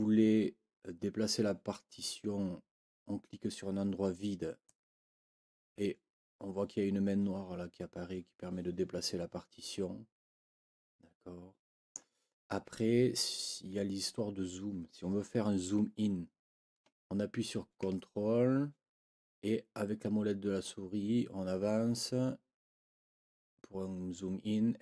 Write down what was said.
voulez déplacer la partition, on clique sur un endroit vide et on voit qu'il y a une main noire là qui apparaît qui permet de déplacer la partition. D'accord. Après, il y a l'histoire de zoom. Si on veut faire un zoom in, on appuie sur CTRL et avec la molette de la souris, on avance pour un zoom in